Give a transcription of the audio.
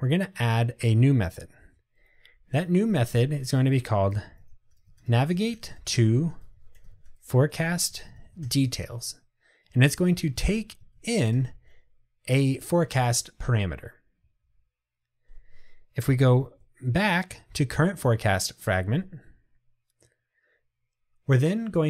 we're going to add a new method. That new method is going to be called navigate to forecast details. And it's going to take in a forecast parameter. If we go back to current forecast fragment, we're then going